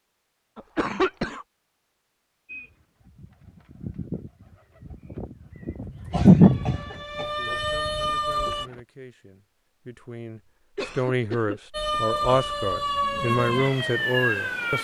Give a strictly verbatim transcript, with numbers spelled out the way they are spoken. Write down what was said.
communication between Stonyhurst or Oscar in my rooms at Oriel.